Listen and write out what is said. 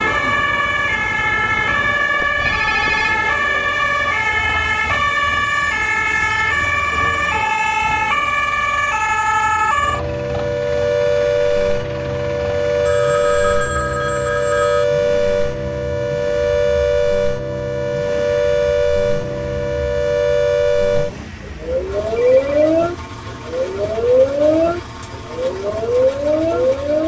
(no speech)